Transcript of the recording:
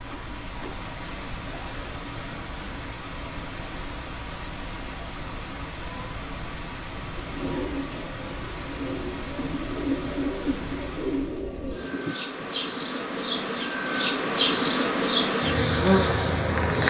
Mm.